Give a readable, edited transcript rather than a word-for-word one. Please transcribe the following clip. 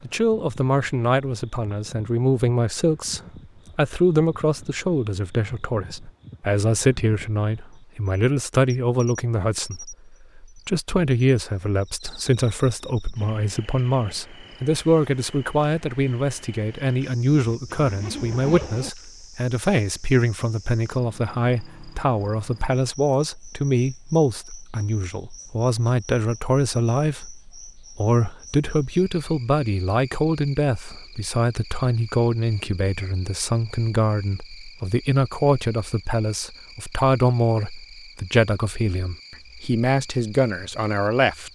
The chill of the Martian night was upon us, and removing my silks, I threw them across the shoulders of Desert Tortoise. As I sit here tonight, in my little study overlooking the Hudson, just 20 years have elapsed since I first opened my eyes upon Mars. In this work it is required that we investigate any unusual occurrence we may witness, and a face peering from the pinnacle of the high tower of the palace was, to me, most unusual. Was my Desert Tortoise alive? Or did her beautiful body lie cold in death beside the tiny golden incubator in the sunken garden of the inner courtyard of the palace of Tar Domor, the Jeddak of Helium? He massed his gunners on our left.